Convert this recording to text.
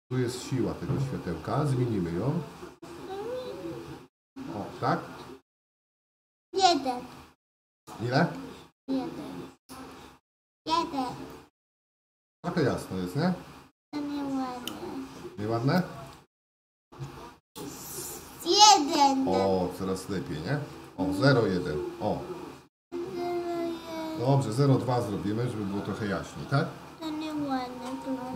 Tu jest siła tego światełka. Zmienimy ją. O, tak? 1. Ile? 1. Trochę jasno jest, nie? To nieładne. Nieładne? 1. O, coraz lepiej, nie? O, 0,1. O. 0,1. Dobrze, 0,2 zrobimy, żeby było trochę jaśniej, tak? To nieładne.